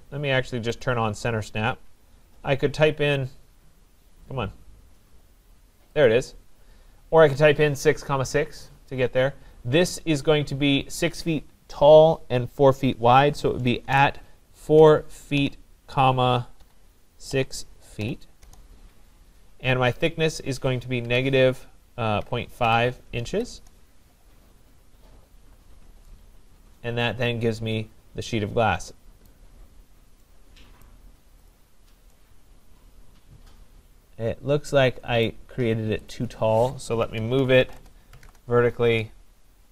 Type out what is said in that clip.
Let me actually just turn on center snap. I could type in, come on, there it is. Or I could type in 6,6 to get there. This is going to be 6 feet tall and 4 feet wide, so it would be at 4 feet, 6 feet. And my thickness is going to be negative 0.5 inches. And that then gives me the sheet of glass. It looks like I created it too tall, so let me move it vertically